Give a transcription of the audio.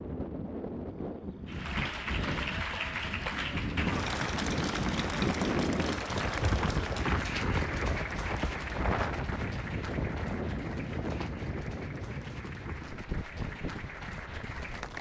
(no speech)